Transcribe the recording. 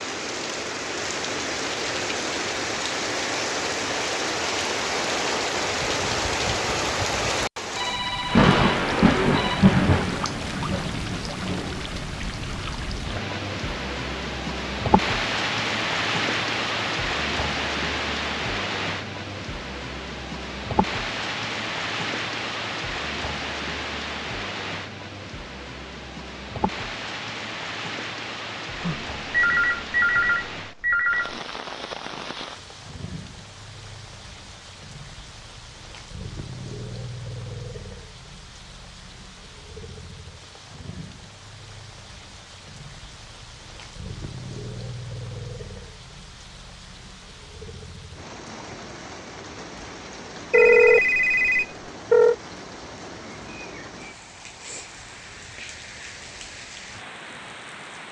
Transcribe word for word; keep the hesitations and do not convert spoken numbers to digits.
(no speech)